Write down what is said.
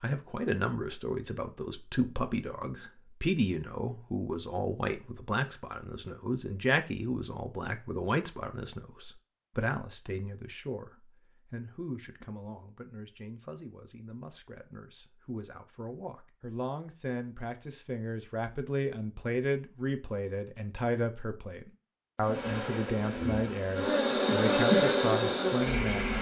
I have quite a number of stories about those two puppy dogs. Petey, you know, who was all white with a black spot on his nose, and Jackie, who was all black with a white spot on his nose. But Alice stayed near the shore, and who should come along but Nurse Jane Fuzzy Wuzzy, the muskrat nurse, who was out for a walk. Her long, thin, practiced fingers rapidly unplaited, replaited, and tied up her plate. Out into the damp night air, and the Countess saw his slim neck